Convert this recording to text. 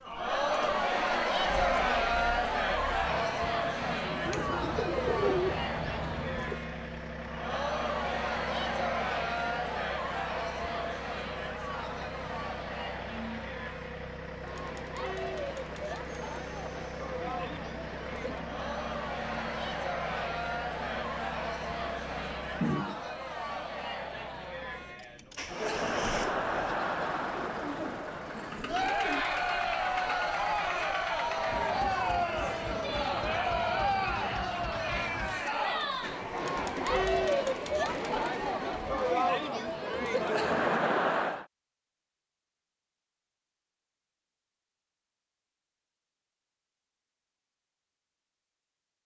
(no speech)